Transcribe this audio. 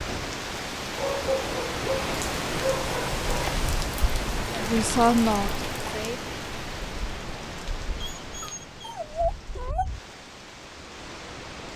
We saw not.